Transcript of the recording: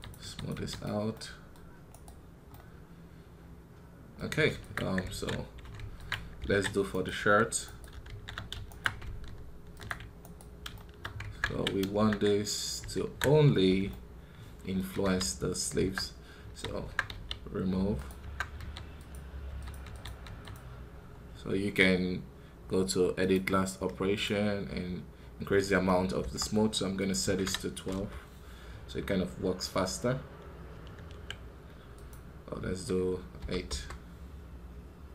Smooth this out. Okay, so let's do for the shirt. So we want this to only influence the sleeves. So remove. So you can go to edit last operation and increase the amount of the smooth. So I'm going to set this to 12. So it kind of works faster. Oh, let's do 8.